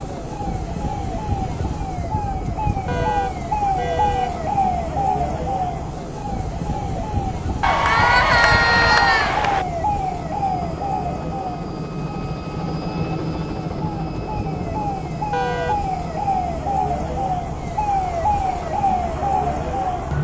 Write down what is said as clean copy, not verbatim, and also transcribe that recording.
(no speech)